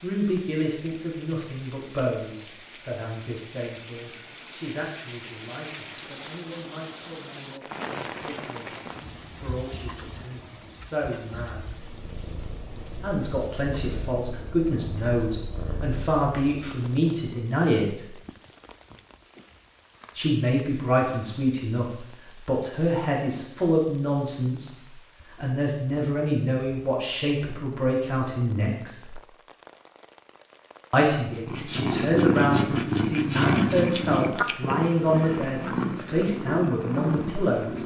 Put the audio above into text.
"Ruby Gillis thinks of nothing but bows," said Anne disdainfully. "She's actually delighted that anyone might call Manuel ignorant, for all she pretends to be so mad." "Anne's got plenty of faults, goodness knows, and far be it from me to deny it. She may be bright and sweet enough, but her head is full of nonsense, and there's never any knowing what shape it'll break out in next. Fighting it, she turned around to see Anne herself lying on the bed, face downward among the pillows.